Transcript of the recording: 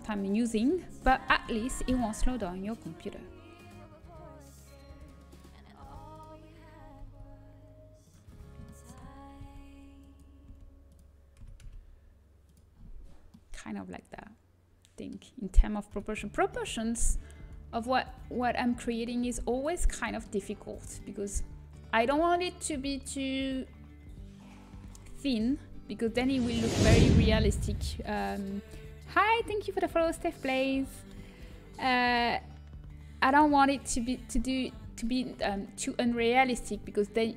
time using, but at least it won't slow down your computer. Kind of like that, I think, in terms of proportions of what I'm creating is always kind of difficult, because I don't want it to be too thin, because then it will look very realistic. Hi, thank you for the follow, Steph Blaze. I don't want it to be too unrealistic, because then